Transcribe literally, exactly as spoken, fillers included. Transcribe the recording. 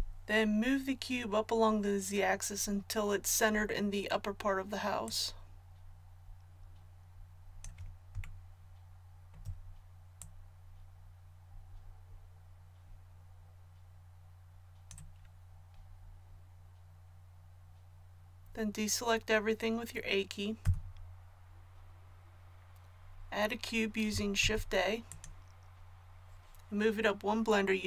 Then move the cube up along the z-axis until it's centered in the upper part of the house. Then deselect everything with your A key. Add a cube using Shift A. Move it up one blender